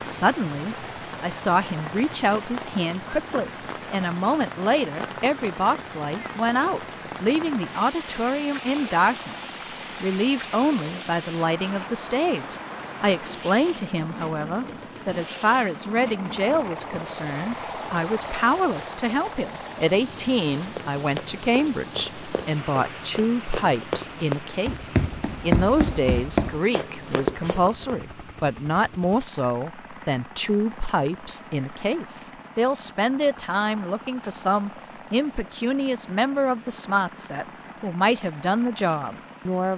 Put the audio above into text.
Suddenly, I saw him reach out his hand quickly, and a moment later, every box light went out, leaving the auditorium in darkness, relieved only by the lighting of the stage. I explained to him, however, that as far as Reading Jail was concerned, I was powerless to help him. At 18, I went to Cambridge and bought 2 pipes in a case. In those days, Greek was compulsory, but not more so than 2 pipes in a case. They'll spend their time looking for some impecunious member of the smart set who might have done the job. Nor